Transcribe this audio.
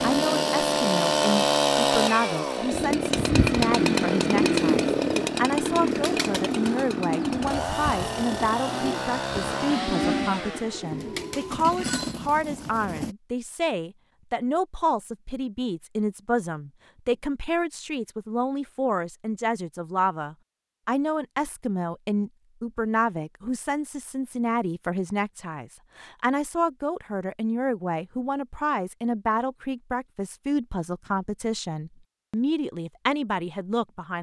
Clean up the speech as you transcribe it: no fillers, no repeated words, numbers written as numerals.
I know an Eskimo in Granada who sends to Cincinnati for his neckties, and I saw a go-karter in Uruguay who won a prize in a Battle Creek breakfast food puzzle competition. They call it hard as iron. They say that no pulse of pity beats in its bosom. They compare its streets with lonely forests and deserts of lava. I know an Eskimo in Upernavik who sends to Cincinnati for his neckties, and I saw a goat herder in Uruguay who won a prize in a Battle Creek breakfast food puzzle competition. Immediately, if anybody had looked behind